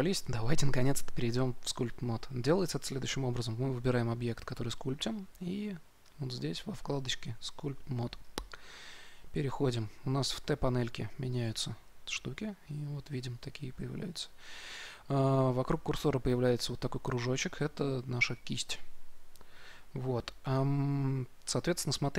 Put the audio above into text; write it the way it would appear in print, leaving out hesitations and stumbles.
Давайте наконец-то перейдем в Sculpt Mode. Делается это следующим образом. Мы выбираем объект, который скульптим, и вот здесь во вкладочке Sculpt Mode переходим. У нас в T-панельке меняются штуки, и вот видим, такие появляются. Вокруг курсора появляется вот такой кружочек, это наша кисть. Вот. Соответственно, смотрите.